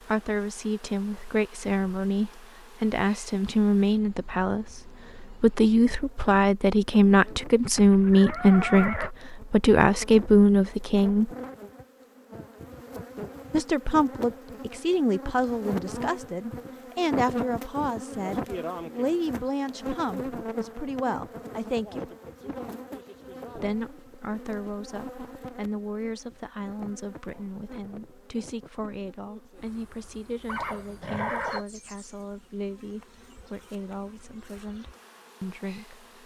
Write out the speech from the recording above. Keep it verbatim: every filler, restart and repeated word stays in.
Arthur received him with great ceremony, and asked him to remain at the palace. But the youth replied that he came not to consume meat and drink, but to ask a boon of the king. Mister Pump looked exceedingly puzzled and disgusted, and after a pause said, "Lady Blanche Pump is pretty well, I thank you." Then Arthur rose up, and the warriors of the islands of Britain with him, to seek for Adol, and he proceeded until they came before the castle of Levi, where Adol was imprisoned. And drink,